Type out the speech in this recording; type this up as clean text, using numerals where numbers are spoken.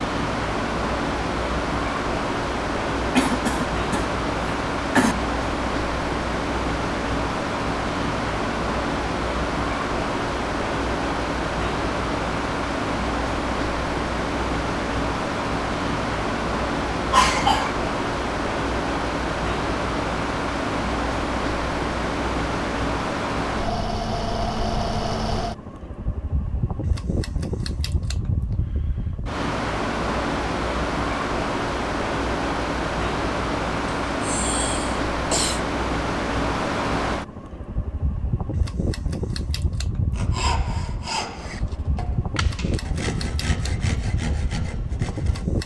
(no speech)